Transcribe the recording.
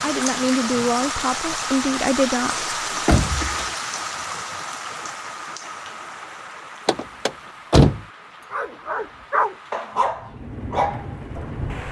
I did not mean to do wrong, Papa. Indeed, I did not.